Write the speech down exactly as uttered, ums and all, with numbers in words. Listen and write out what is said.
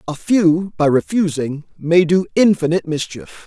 A few, by refusing, may do infinite mischief.